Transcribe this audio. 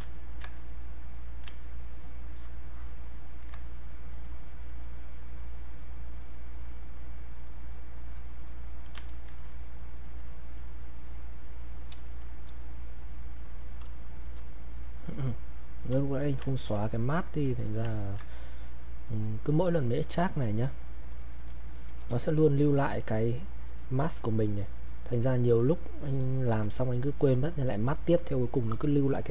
Lúc nãy anh không xóa cái mask đi, thành ra cứ mỗi lần mình extract này nhá, nó sẽ luôn lưu lại cái mask của mình này. Thành ra nhiều lúc anh làm xong anh cứ quên mất, nên lại mask tiếp theo, cuối cùng nó cứ lưu lại cái